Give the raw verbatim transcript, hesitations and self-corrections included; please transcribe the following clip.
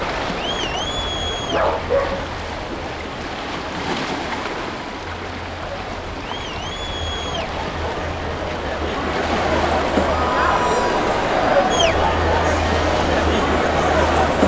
(no speech)